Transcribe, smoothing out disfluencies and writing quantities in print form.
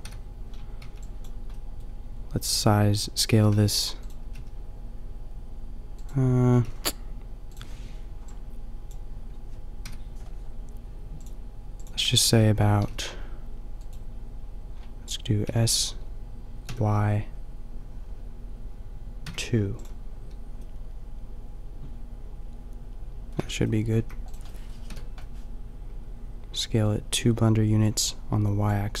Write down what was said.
Let's scale this. Let's just say about, let's do SY2. That should be good. Scale it 2 Blender units on the Y-axis.